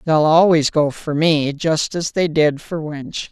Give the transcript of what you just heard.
They'll always go for me, just as they did for Winch.